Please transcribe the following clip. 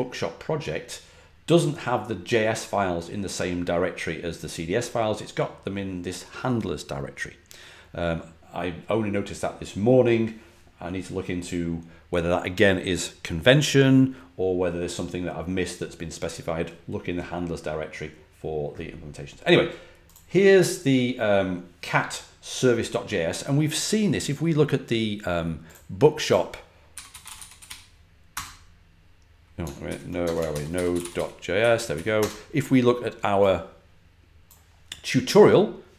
Bookshop project doesn't have the JS files in the same directory as the CDS files. It's got them in this handlers directory. I only noticed that this morning. I need to look into whether that again is convention or whether there's something that I've missed that's been specified. Look in the handlers directory for the implementations. Anyway, here's the cat service.js, and we've seen this. If we look at the Bookshop, node.js, there we go. If we look at our tutorial,